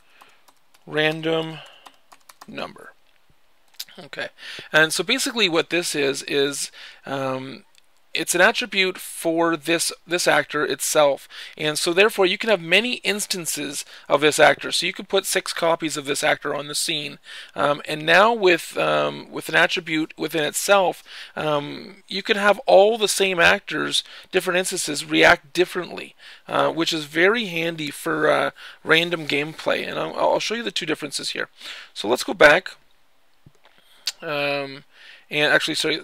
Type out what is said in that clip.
random number. Okay, and so basically what this is it's an attribute for this actor itself, and so therefore you can have many instances of this actor. So you could put 6 copies of this actor on the scene, and now with an attribute within itself, you can have all the same actors, different instances, react differently, which is very handy for random gameplay. And I'll show you the 2 differences here. So let's go back. And actually, sorry,